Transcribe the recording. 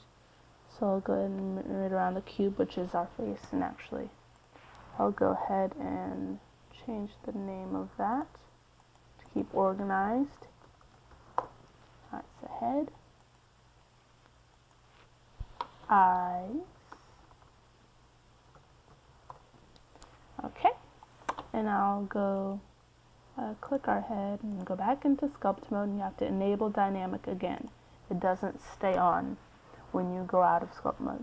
So I'll go ahead and move it around the cube, which is our face, and actually I'll go ahead and change the name of that to keep organized. That's the head, eyes. Okay, and I'll go click our head and go back into sculpt mode, and you have to enable dynamic again. It doesn't stay on when you go out of sculpt mode.